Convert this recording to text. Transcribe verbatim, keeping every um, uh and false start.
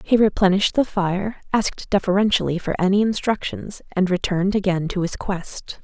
He replenished the fire, asked deferentially for any instructions, and returned again to his quest.